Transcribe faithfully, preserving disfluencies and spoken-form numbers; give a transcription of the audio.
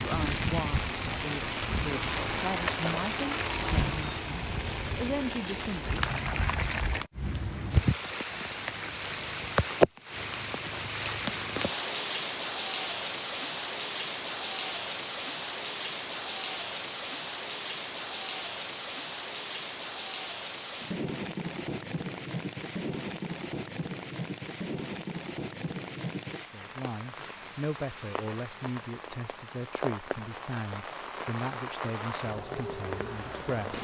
uh, was the, the Travis Martin pianista, e then he became a guitarist. Why, no better or less immediate test of their truth can be found than that which they themselves contain and express.